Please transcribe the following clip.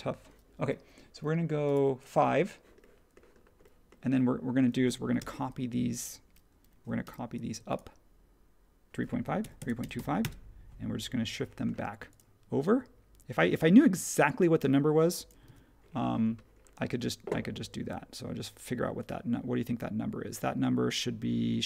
tough. Okay, so we're going to go 5. And then what we're going to do is we're going to copy these. We're going to copy these up. 3.5, 3.25. And we're just going to shift them back over. If I knew exactly what the number was, I could just do that. So I'll just figure out what do you think that number is? That number should be